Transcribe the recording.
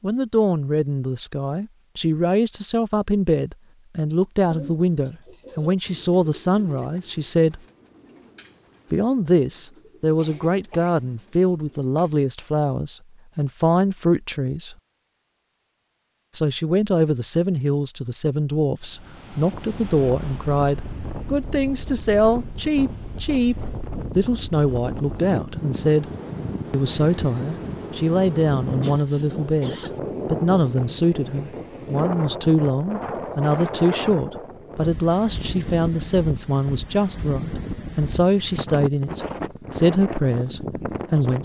When the dawn reddened the sky, she raised herself up in bed and looked out of the window, and when she saw the sun rise, she said: "Beyond this there was a great garden filled with the loveliest flowers, and fine fruit trees." So she went over the 7 hills to the 7 dwarfs, knocked at the door, and cried: "Good things to sell, cheap, cheap." Little Snow white looked out and said she was so tired she lay down on one of the little beds, but none of them suited her. One was too long, another too short, but at last she found the 7th one was just right, and so she stayed in it, said her prayers, and went to sleep.